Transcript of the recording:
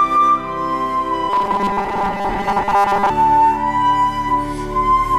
(no speech)